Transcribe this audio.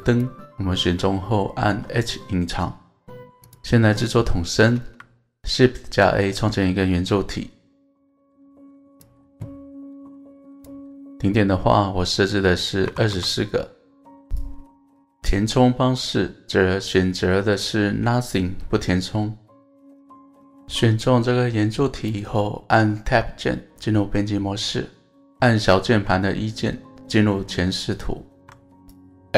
灯，我们选中后按 H 隐藏。先来制作桶身 ，Shift 加 A 创建一个圆柱体。顶点的话，我设置的是24个。填充方式，选择的是 Nothing 不填充。选中这个圆柱体以后，按 Tab 键进入编辑模式，按小键盘的1键进入前视图